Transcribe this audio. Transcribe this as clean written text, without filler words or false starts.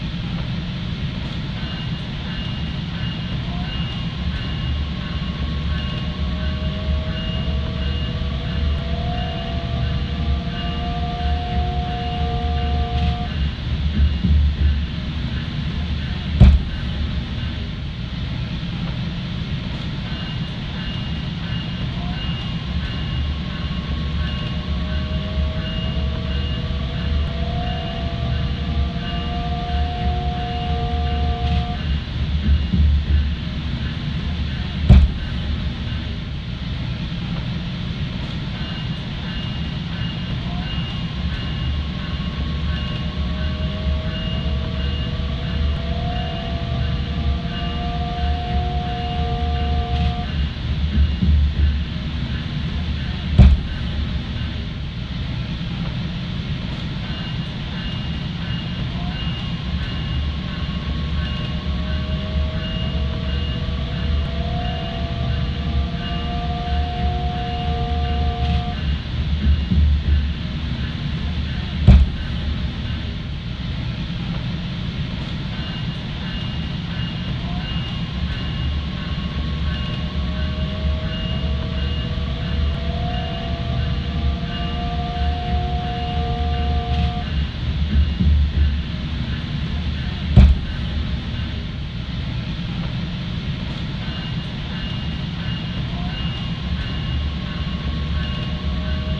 (no speech)